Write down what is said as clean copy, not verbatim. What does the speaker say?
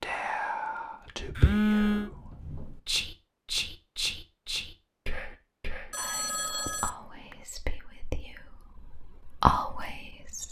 Dare to be you. I will always be with you. Always.